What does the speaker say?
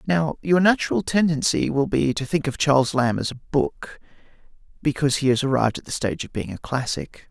Now, your natural tendency will be to think of Charles Lamb as a book, because he has arrived at the stage of being a classic.